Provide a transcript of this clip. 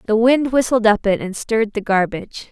The wind whistled up it and stirred the garbage.